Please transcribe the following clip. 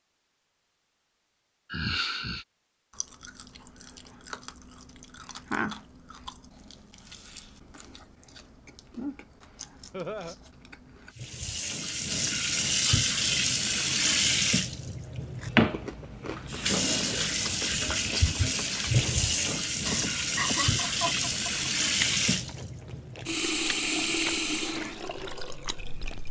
Huh.